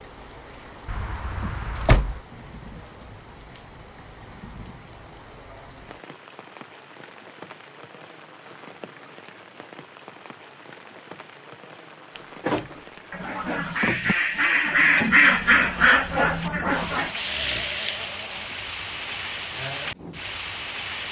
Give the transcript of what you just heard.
(no speech)